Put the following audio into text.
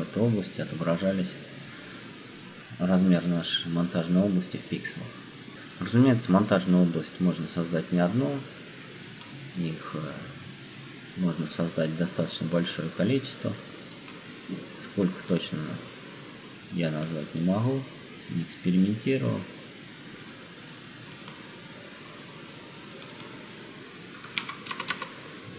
В этой области отображались размер нашей монтажной области в пикселах. Разумеется, монтажную область можно создать не одну, их можно создать достаточно большое количество. Сколько точно я назвать не могу, не экспериментировал.